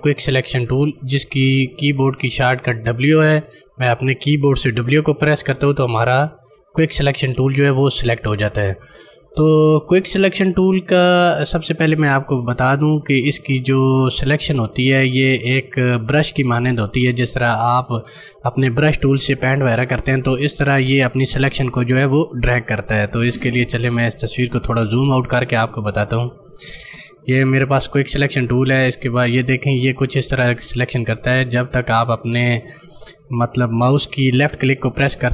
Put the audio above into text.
Quick selection tool जिसकी keyboard की shortcut W है। मैं अपने कीबोर्ड से W को प्रेस करता हूँ तो हमारा क्विक सिलेक्शन टूल जो है वो सिलेक्ट हो जाता है। तो क्विक सिलेक्शन टूल का सबसे पहले मैं आपको बता दूं कि इसकी जो सिलेक्शन होती है ये एक ब्रश की मानंद होती है। जिस तरह आप अपने ब्रश टूल से पेंट वगैरह करते हैं तो इस तरह ये अपनी सिलेक्शन को जो है वो ड्रैग करता है। तो इसके लिए चले मैं इस तस्वीर को थोड़ा जूम आउट करके आपको बताता हूँ। ये मेरे पास क्विक सिलेक्शन टूल है। इसके बाद ये देखें ये कुछ इस तरह सिलेक्शन करता है। जब तक आप अपने मतलब माउस की लेफ़्ट क्लिक को प्रेस कर